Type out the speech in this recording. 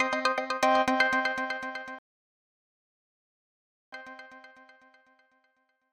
(no speech)